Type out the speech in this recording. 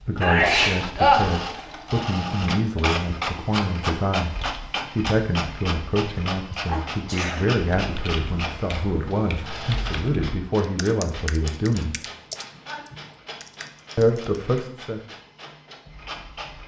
because it looking uneasily out of the corner of his eye, he beckoned to an approaching officer, who grew very agitated when he saw who it was, and saluted before he realized what he was doing. "Herr der Förster,"